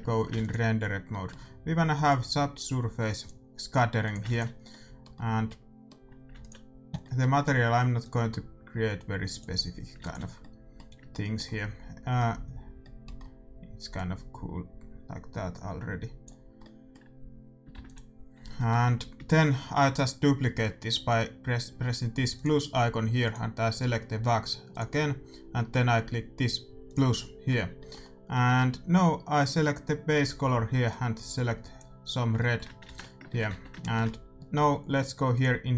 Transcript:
go in rendered mode. We wanna have subsurface scattering here, and the material I'm not going to create very specific kind of things here. It's kind of cool like that already. And then I just duplicate this by pressing this plus icon here, and I select the wax again, and then I click this plus here. And now I select the base color here and select some red here. And now let's go here in